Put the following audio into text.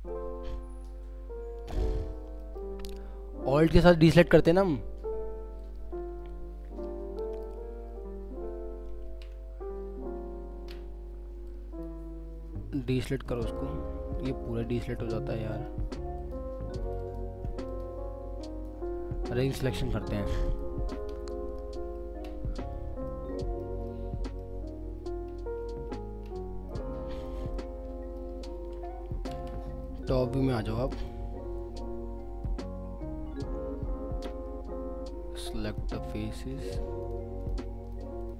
Alt के साथ deselect करते हैं ना हम। डीसेलेक्ट करो उसको, ये पूरा डीसेलेक्ट हो जाता है यार। रेंज सिलेक्शन करते हैं। टॉप व्यू में आ जाओ आप, select the faces,